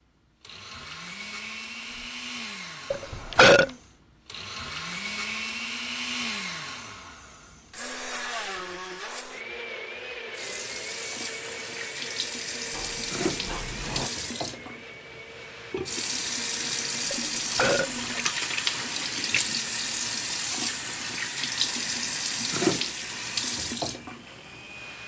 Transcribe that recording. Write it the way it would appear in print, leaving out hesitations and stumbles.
(no speech)